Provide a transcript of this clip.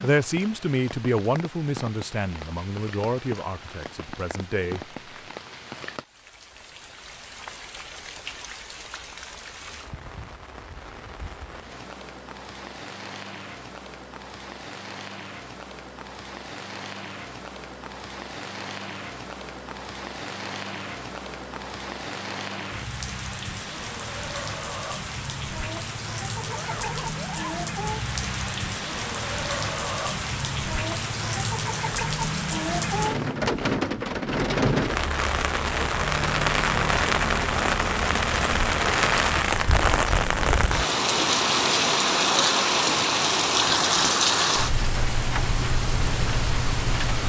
There seems to me to be a wonderful misunderstanding among the majority of architects of the present day